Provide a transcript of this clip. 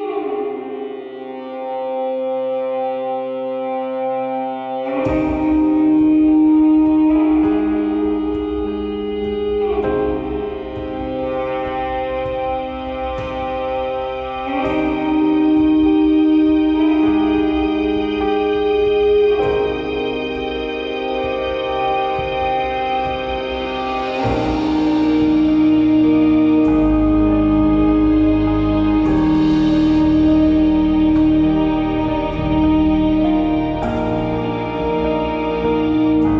(no speech)